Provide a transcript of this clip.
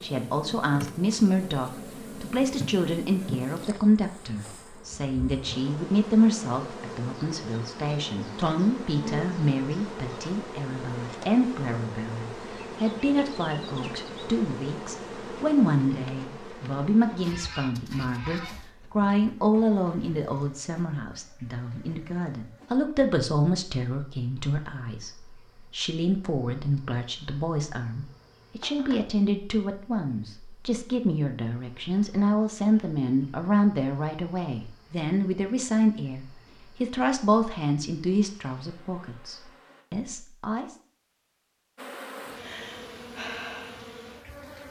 She had also asked Miss Murdoch to place the children in care of the conductor, saying that she would meet them herself at Lawton'sville Station. Tom, Peter, Mary, Betty, Arabella, and Clarabelle had been at Five Oaks 2 weeks when one day Bobby McGinnis found Margaret crying all alone in the old summer house down in the garden. A look that was almost terror came to her eyes. She leaned forward and clutched the boy's arm. "It shall be attended to at once. Just give me your directions and I will send the men around there right away." Then, with a resigned air, he thrust both hands into his trouser pockets. "Yes,